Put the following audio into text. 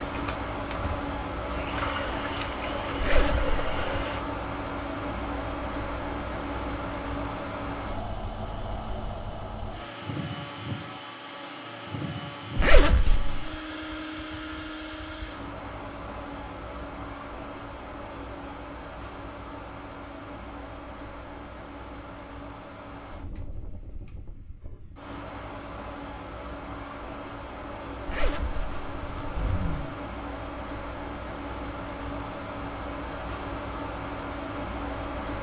(no speech)